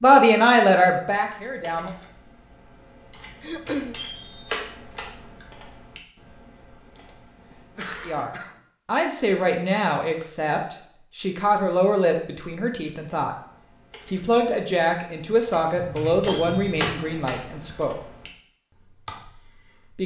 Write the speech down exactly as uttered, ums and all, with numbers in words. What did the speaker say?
Bobby and Islet are back here down. We are. I'd say right now, except she caught her lower lip between her teeth and thought. He plugged a jack into a socket below the one remaining green light and spoke.